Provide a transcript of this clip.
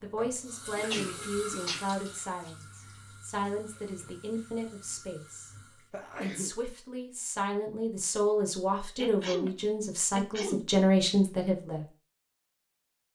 The voices blend and fuse in clouded silence, silence that is the infinite of space. And swiftly, silently, the soul is wafted over regions of cycles of generations that have lived.